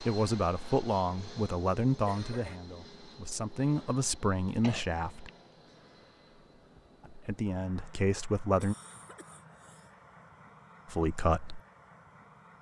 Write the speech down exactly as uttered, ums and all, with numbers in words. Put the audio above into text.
It was about a foot long, with a leathern thong to the handle, with something of a spring in the shaft. At the end, cased with leather, fully cut.